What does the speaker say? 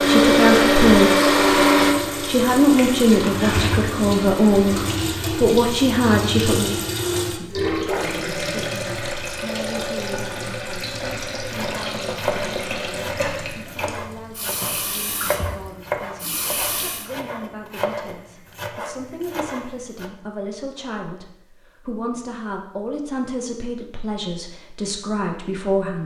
She took out her purse. She hadn't much in it of that she could call her own, but what she had she put something of the simplicity of a little child who wants to have all its anticipated pleasures described beforehand.